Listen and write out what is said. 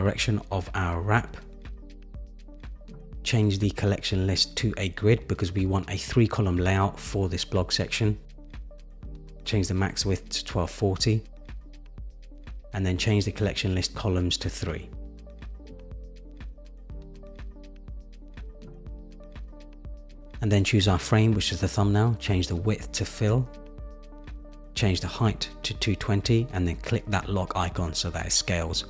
direction of our wrap. Change the collection list to a grid because we want a 3-column layout for this blog section. Change the max width to 1240 and then change the collection list columns to 3. And then choose our frame, which is the thumbnail, change the width to fill, change the height to 220 and then click that lock icon so that it scales